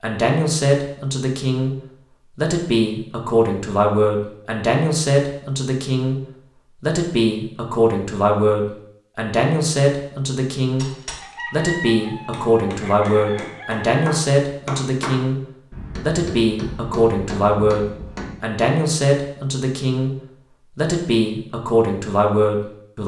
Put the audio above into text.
And Daniel said unto the king, Let it be according to thy word. And Daniel said unto the king, Let it be according to thy word. And Daniel said unto the king, Let it be according to thy word. And Daniel said unto the king, Let it be according to thy word. And Daniel said unto the king, Let it be according to thy word.